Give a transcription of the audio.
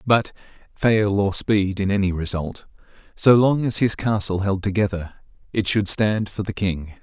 but fail or speed in any result. So long as his castle held together, it should stand for the king.